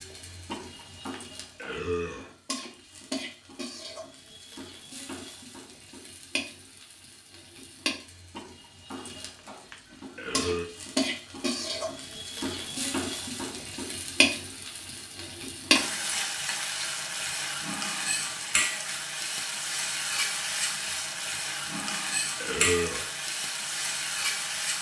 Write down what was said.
(no speech)